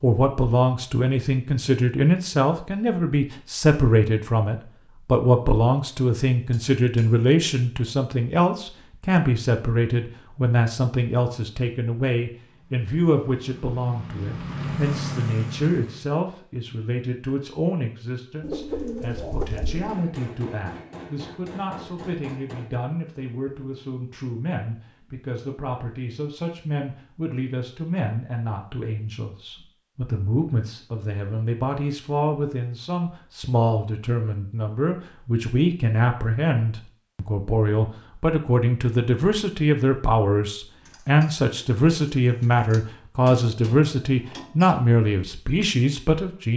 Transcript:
or what belongs to anything considered in itself can never be separated from it, but what belongs to a thing considered in relation to something else can be separated when that something else is taken away, in view of which it belonged to it. Hence the nature itself is related to its own existence as potentiality to act. This could not so fittingly be done if they were to assume true men, because the properties of such men would lead us to men and not to angels. But the movements of the heavenly bodies fall within some small determined number, which we can apprehend, corporeal, but according to the diversity of their powers. And such diversity of matter causes diversity not merely of species, but of genus.